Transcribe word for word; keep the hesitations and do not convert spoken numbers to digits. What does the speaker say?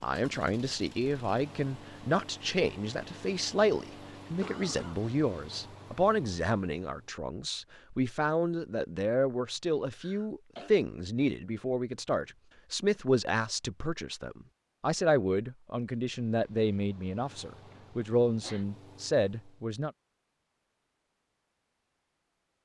I am trying to see if I can not change that face slightly and make it resemble yours. Upon examining our trunks, we found that there were still a few things needed before we could start. Smith was asked to purchase them. I said I would, on condition that they made me an officer, which Rollinson said was not